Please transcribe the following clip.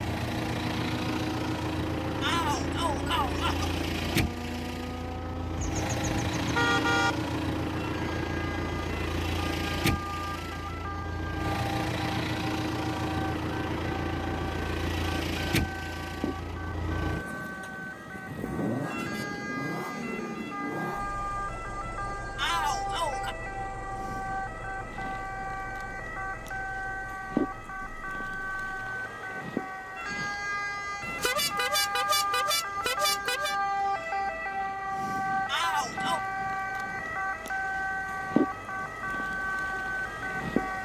(no speech)